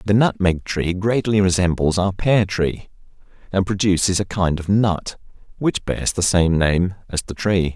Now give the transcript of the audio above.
The nutmeg tree greatly resembles our pear tree and produces a kind of nut, which bears the same name as the tree.